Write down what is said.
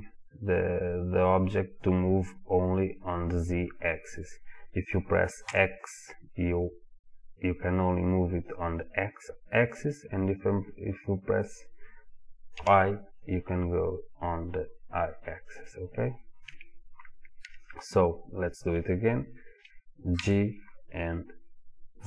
the object to move only on the z-axis. If you press X, you can only move it on the x-axis, and if you press Y, you can go on the y-axis. Okay, so let's do it again. G and